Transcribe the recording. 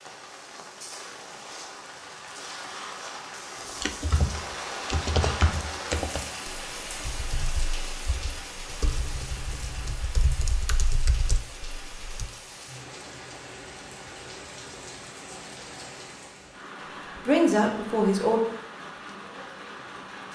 Brings out before his